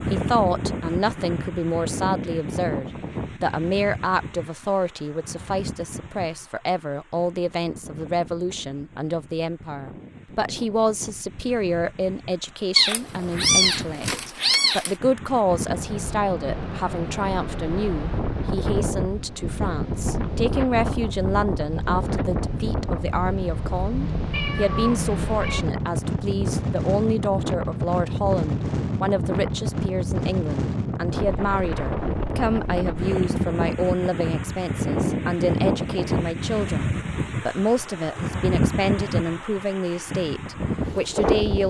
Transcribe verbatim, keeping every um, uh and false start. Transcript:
He thought, and nothing could be more sadly absurd, that a mere act of authority would suffice to suppress forever all the events of the Revolution and of the Empire. But he was his superior in education and in intellect. But the good cause, as he styled it, having triumphed anew, he hastened to France. Taking refuge in London after the defeat of the army of Conde, he had been so fortunate as to please the only daughter of Lord Holland, one of the richest peers in England, and he had married her. Income I have used for my own living expenses and in educating my children, but most of it has been expended in improving the estate, which today yields